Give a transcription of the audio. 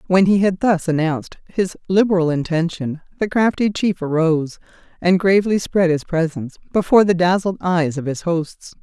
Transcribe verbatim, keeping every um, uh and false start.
When he had thus announced his liberal intention, the crafty chief arose, and gravely spread his presents before the dazzled eyes of his hosts.